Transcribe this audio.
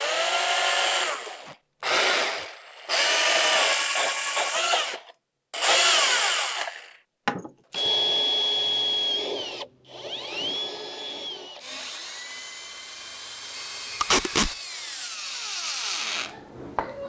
(no speech)